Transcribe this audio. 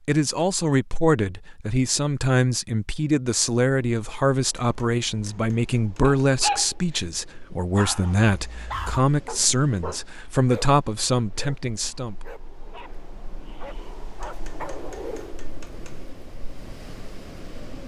It is also reported that he sometimes impeded the celerity of harvest operations by making burlesque speeches, or worse than that, comic sermons, from the top of some tempting stump.